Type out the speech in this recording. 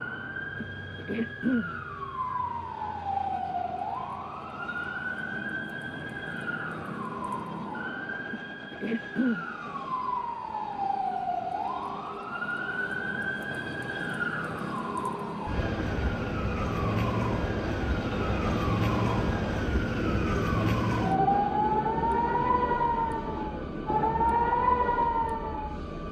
(no speech)